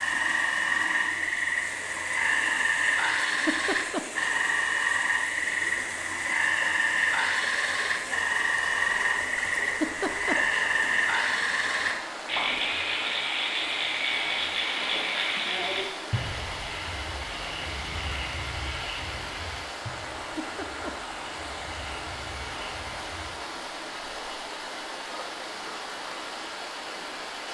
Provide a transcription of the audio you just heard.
(no speech)